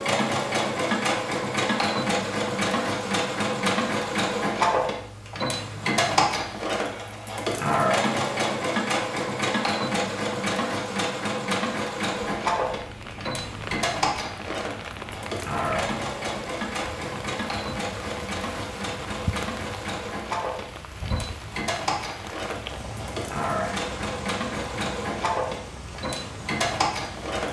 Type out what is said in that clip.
(no speech)